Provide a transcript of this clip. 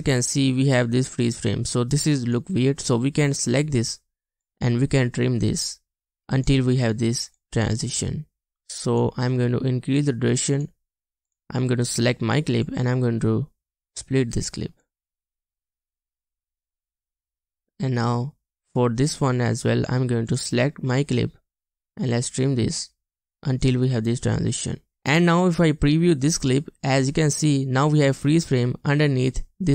you can see we have this freeze frame. So this is look weird. So we can select this and we can trim this until we have this transition. So I'm going to increase the duration. I'm going to select my clip and I'm going to split this clip. And now for this one as well, I'm going to select my clip and let's trim this until we have this transition. And now if I preview this clip, as you can see, now we have freeze frame underneath this